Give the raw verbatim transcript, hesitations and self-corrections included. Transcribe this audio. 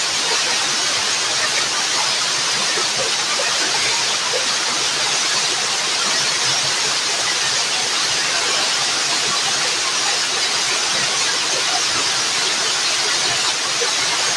(no speech)